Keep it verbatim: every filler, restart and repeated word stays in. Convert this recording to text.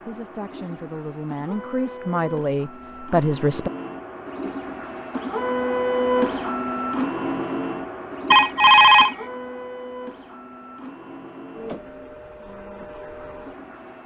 His affection for the little man increased mightily, but his respect...